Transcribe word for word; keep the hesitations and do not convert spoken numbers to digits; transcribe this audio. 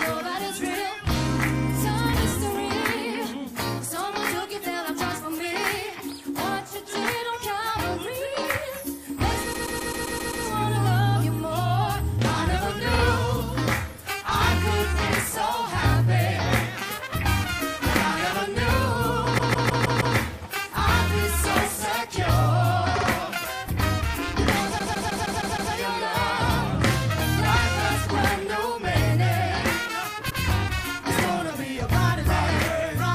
(no speech)